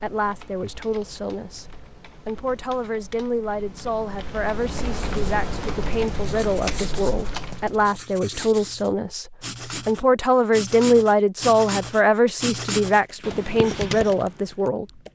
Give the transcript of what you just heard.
At last there was total stillness, and poor Tulliver's dimly lighted soul had forever ceased to be vexed with the painful riddle of this world. At last there was total stillness, and poor Tulliver's dimly lighted soul had forever ceased to be vexed with the painful riddle of this world.